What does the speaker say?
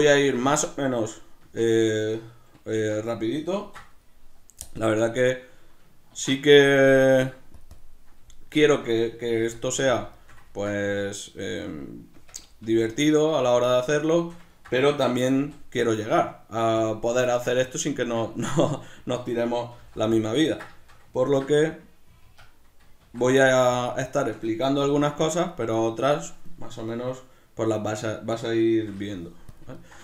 Voy a ir más o menos rapidito. La verdad que sí que quiero que esto sea pues divertido a la hora de hacerlo, pero también quiero llegar a poder hacer esto sin que nos tiremos la misma vida. Por lo que voy a estar explicando algunas cosas, pero otras más o menos pues las vas a ir viendo, ¿vale?